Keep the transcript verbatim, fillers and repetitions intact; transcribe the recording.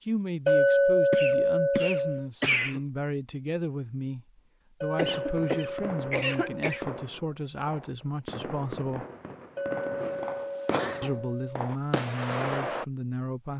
You may be exposed to the unpleasantness of being buried together with me, though I suppose your friends will make an effort to sort us out as much as possible." The miserable little man emerged from the narrow passage.